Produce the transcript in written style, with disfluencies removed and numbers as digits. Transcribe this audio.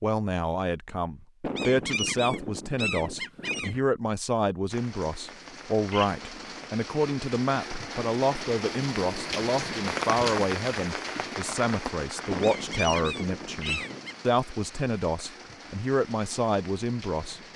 Well, now I had come. There to the south was Tenedos, and here at my side was Imbros. All right, and according to the map, but aloft over Imbros, aloft in faraway heaven, was Samothrace, the watchtower of Neptune. South was Tenedos, and here at my side was Imbros.